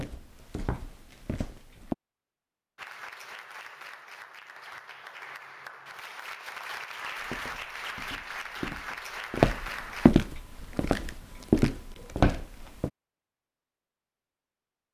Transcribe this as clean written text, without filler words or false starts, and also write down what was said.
(no speech)